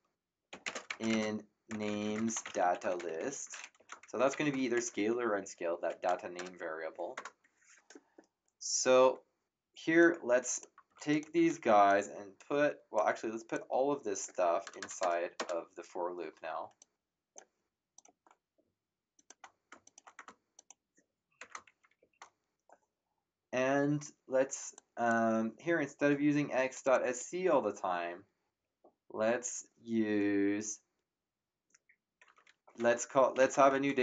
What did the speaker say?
in names data list. So that's going to be either scaled or unscaled, that data name variable. So here, let's take these guys and put, well, actually, let's put all of this stuff inside of the for loop now. And let's, here, instead of using x.sc all the time, let's have a new